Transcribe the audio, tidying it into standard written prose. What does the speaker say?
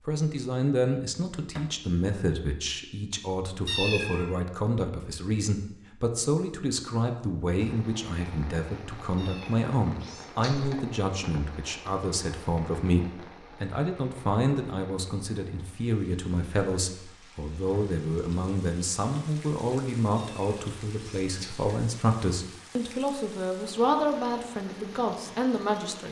Present design, then, is not to teach the method which each ought to follow for the right conduct of his reason, but solely to describe the way in which I have endeavored to conduct my own. I knew the judgment which others had formed of me, and I did not find that I was considered inferior to my fellows, although there were among them some who were already marked out to fill the places of our instructors. The philosopher was rather a bad friend of the gods and the magistrate.